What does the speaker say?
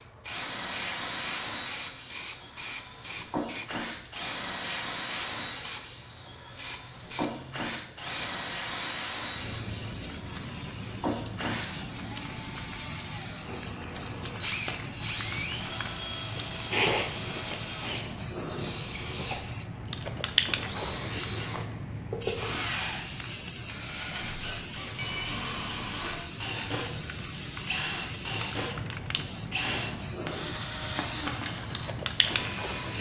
(no speech)